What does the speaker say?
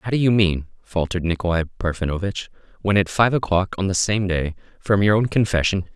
"How do you mean?" faltered Nikolai Parfenovitch, "when at 5 o'clock on the same day, from your own confession,